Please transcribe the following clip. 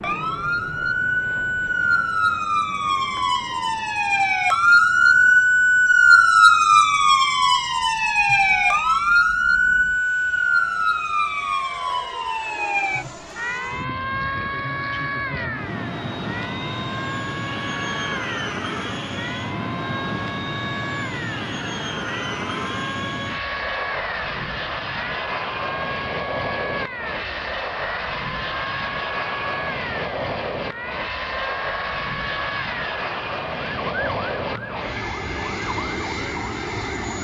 (no speech)